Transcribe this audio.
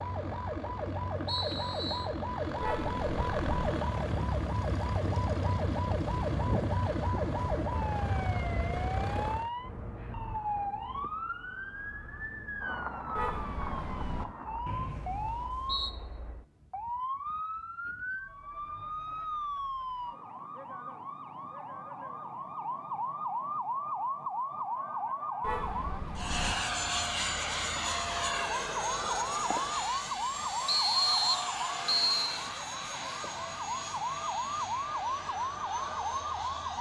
(no speech)